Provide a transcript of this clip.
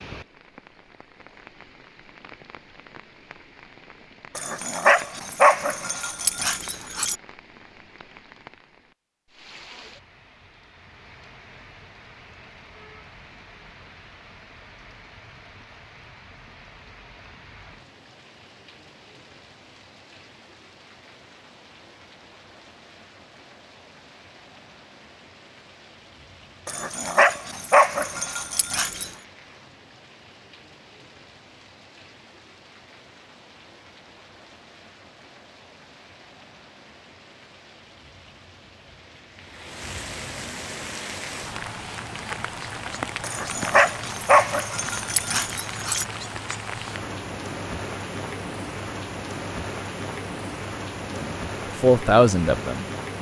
$4,000 of them.